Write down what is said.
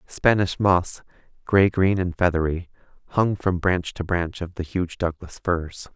Spanish moss, gray-green and feathery, hung from branch to branch of the huge Douglas firs.